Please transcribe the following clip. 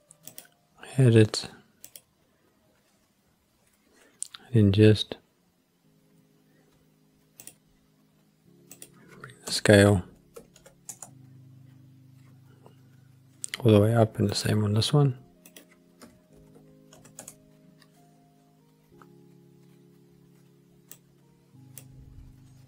edit, ingest, bring the scale all the way up, and the same on this one.